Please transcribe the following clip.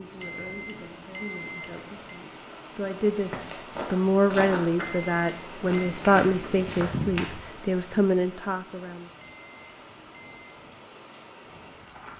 Though I did this the more readily for that, when they thought me safely asleep, they would come in and talk around